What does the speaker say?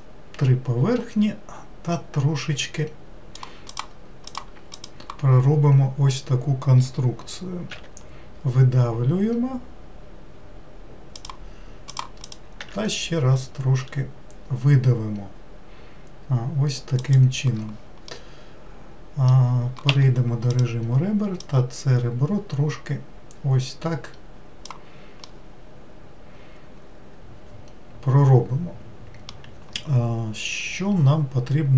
3 поверхні та трошечки проробимо ось таку конструкцію. Видавлюємо та ще раз трошки видавимо. Ось таким чином. Перейдемо до режиму ребер та це ребро трошки ось так проробимо. Що нам потрібно